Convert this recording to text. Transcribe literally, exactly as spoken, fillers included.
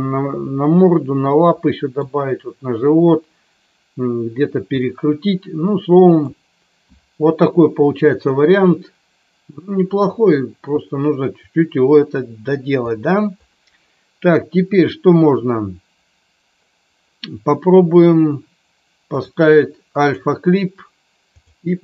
на, на морду, на лапы еще добавить, вот на живот, где-то перекрутить. Ну, словом, вот такой получается вариант. Неплохой, просто нужно чуть-чуть его это доделать, да? Так, теперь что можно? Попробуем поставить альфа-клип.